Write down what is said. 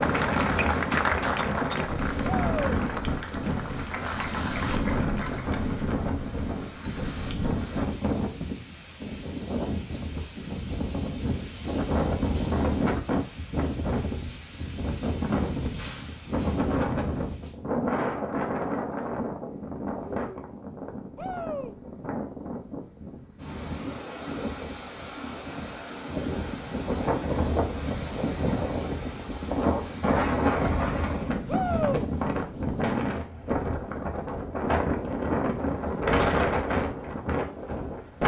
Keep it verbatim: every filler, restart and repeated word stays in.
(no speech)